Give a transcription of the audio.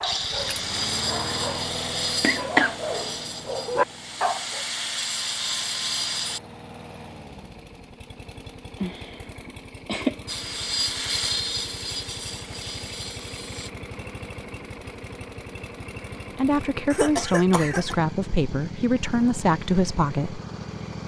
And after carefully stowing away the scrap of paper, he returned the sack to his pocket.